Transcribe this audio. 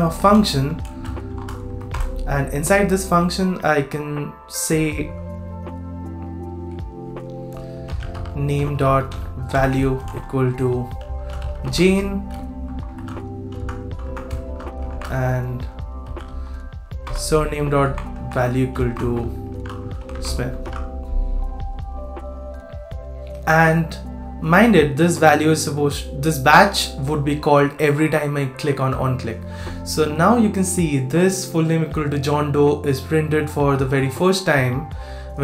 a function, and inside this function I can say name dot value equal to Jane, and surname dot value equal to Smith. And mind it, this value is this batch would be called every time I click on click. So now you can see this full name equal to John Doe is printed for the very first time